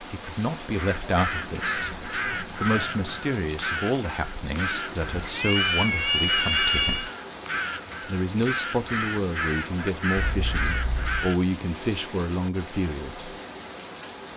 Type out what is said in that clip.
He could not be left out of this, the most mysterious of all the happenings that had so wonderfully come to him. There is no spot in the world where you can get more fishing, or where you can fish for a longer period.